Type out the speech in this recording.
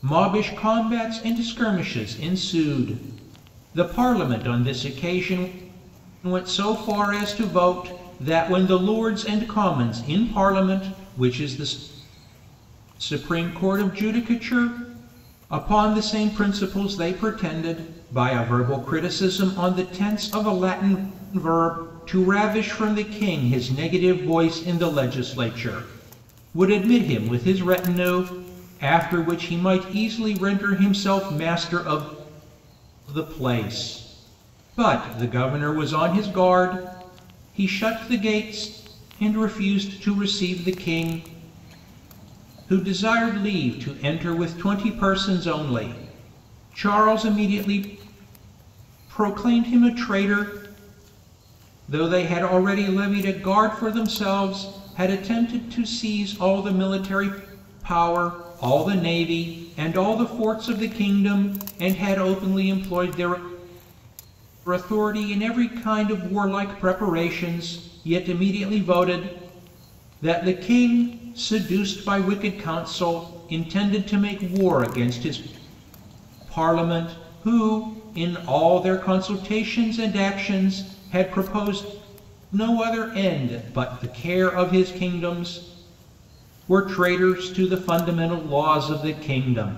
Mobbish combats and skirmishes ensued. The Parliament on this occasion went so far as to vote that when the Lords and Commons in Parliament, which is the Supreme Court of Judicature, upon the same principles they pretended, by a verbal criticism on the tense of a Latin verb, to ravish from the king his negative voice in the legislature, would admit him with his retinue, after which he might easily render himself master of the place. But the governor was on his guard. He shut the gates, and refused to receive the king, who desired leave to enter with 20 persons only. Charles immediately proclaimed him a traitor, though they had already levied a guard for themselves, had attempted to seize all the military power, all the navy, and all the forts of the kingdom, and had openly employed their authority in every kind of warlike preparations, yet immediately voted that the king, seduced by wicked counsel, intended to make war against his Parliament, who, in all their consultations and actions, had proposed no other end but the care of his kingdoms, were traitors to the fundamental laws of the kingdom.